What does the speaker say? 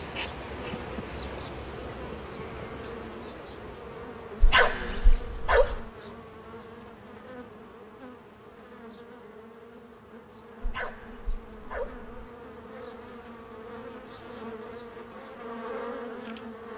(no speech)